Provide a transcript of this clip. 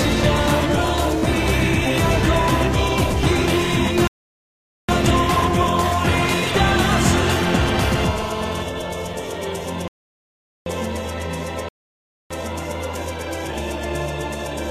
(no speech)